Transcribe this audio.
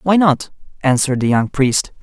"Why not?" answered the young priest.